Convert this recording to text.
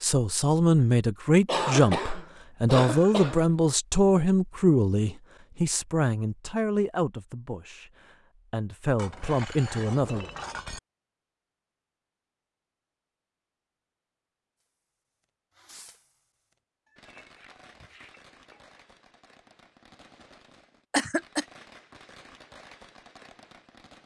So Solomon made a great jump, and although the brambles tore him cruelly, he sprang entirely out of the bush and fell plump into another one.